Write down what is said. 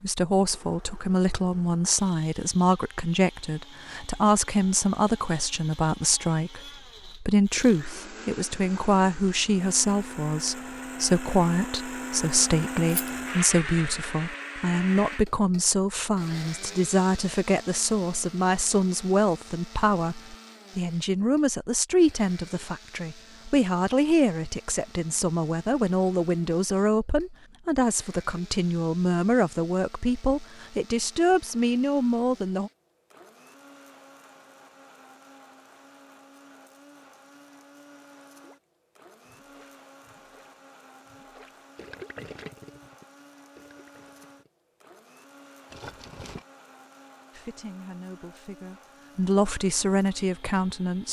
Mr. Horsfall took him a little on one side, as Margaret conjectured, to ask him some other question about the strike, but in truth it was to inquire who she herself was, so quiet, so stately, and so beautiful. "I am not become so fine as to desire to forget the source of my son's wealth and power. The engine room is at the street end of the factory. We hardly hear it except in summer weather when all the windows are open, and as for the continual murmur of the workpeople, it disturbs me no more than the fitting her noble figure and lofty serenity of countenance,